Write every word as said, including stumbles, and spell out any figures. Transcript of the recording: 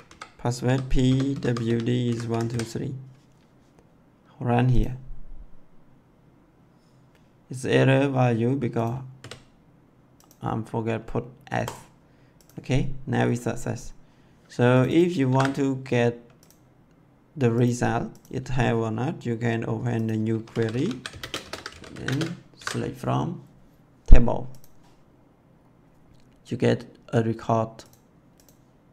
password P W D is one two three. Run here. It's error value because I forget put S. Okay, now it's success. So if you want to get the result, it have or not, you can open the new query and select from table. You get a record